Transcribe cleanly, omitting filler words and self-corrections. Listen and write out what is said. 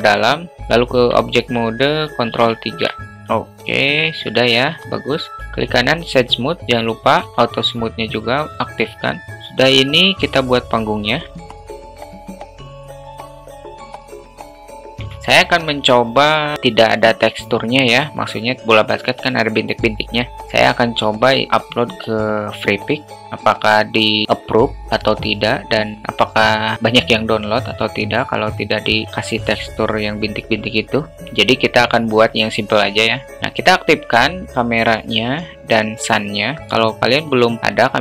dalam, lalu ke objek mode, Ctrl 3. Oke, sudah ya, bagus. Klik kanan set smooth, jangan lupa auto smoothnya juga aktifkan. Sudah, ini kita buat panggungnya. Saya akan mencoba tidak ada teksturnya ya, maksudnya bola basket kan ada bintik-bintiknya. Saya akan coba upload ke Freepik, apakah di approve atau tidak, dan apakah banyak yang download atau tidak kalau tidak dikasih tekstur yang bintik-bintik itu. Jadi kita akan buat yang simple aja ya. Nah, kita aktifkan kameranya dan sunnya. Kalau kalian belum ada